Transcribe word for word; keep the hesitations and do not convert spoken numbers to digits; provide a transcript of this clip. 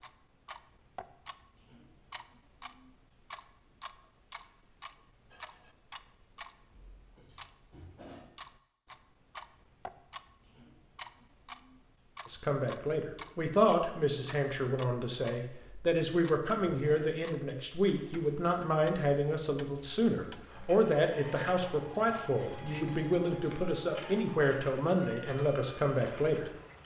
Let's come back later. We thought, Missus Hampshire went on to say, that as we were coming here the end of next week, you would not mind having us a little sooner, or that if the house were quite full, you would be willing to put us up anywhere till Monday and let us come back later.